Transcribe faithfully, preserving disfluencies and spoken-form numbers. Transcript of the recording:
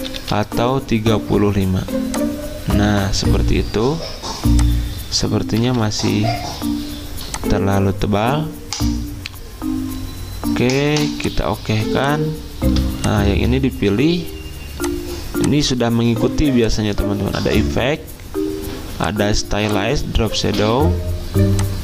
atau tiga puluh lima. Nah, seperti itu. Sepertinya masih terlalu tebal. Oke, kita okekan. Nah, yang ini dipilih. Ini sudah mengikuti biasanya teman-teman. Ada efek, ada stylize, drop shadow,